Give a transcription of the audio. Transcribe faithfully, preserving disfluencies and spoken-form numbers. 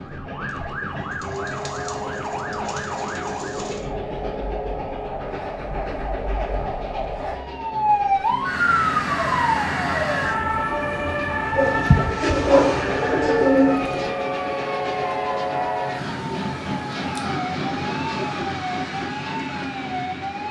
(no speech)